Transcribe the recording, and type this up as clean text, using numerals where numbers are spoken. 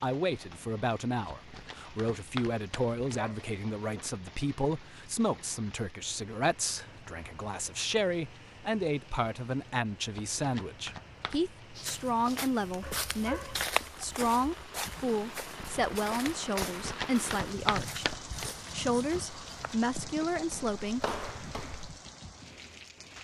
I waited for about an hour, wrote a few editorials advocating the rights of the people, smoked some Turkish cigarettes, drank a glass of sherry, and ate part of an anchovy sandwich. Keith, strong and level. Neck, strong, full, set well on his shoulders, and slightly arched. Shoulders, muscular and sloping.